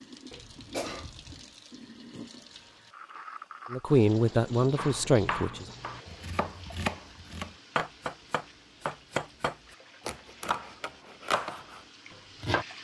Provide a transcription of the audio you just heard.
And the Queen, with that wonderful strength which is...